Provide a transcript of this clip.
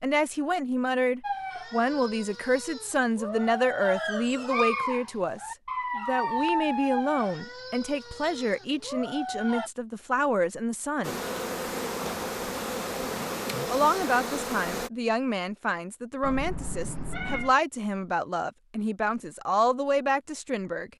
And as he went, he muttered, "When will these accursed sons of the nether earth leave the way clear to us, that we may be alone, and take pleasure each in each amidst of the flowers and the sun?" Along about this time, the young man finds that the romanticists have lied to him about love, and he bounces all the way back to Strindberg.